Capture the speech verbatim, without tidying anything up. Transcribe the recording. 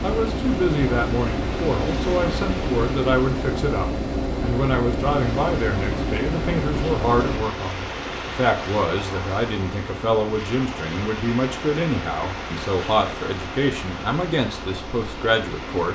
I was too busy that morning to quarrel, so I sent word that I would fix it up, and when I was driving by there next day the painters were hard at work on it. Fact was that I didn't think a fellow with Jim's training would be much good anyhow, and so hot for education I'm against this postgraduate course